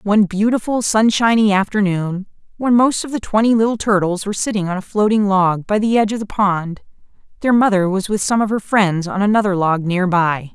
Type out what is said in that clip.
One beautiful, sunshiny afternoon, when most of the 20 little turtles were sitting on a floating log by the edge of the pond, their mother was with some of her friends on another log nearby.